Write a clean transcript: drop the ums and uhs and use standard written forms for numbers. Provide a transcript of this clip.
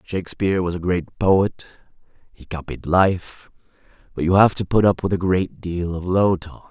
Shakespeare was a great poet. He copied life. But you have to put up with a great deal of low talk.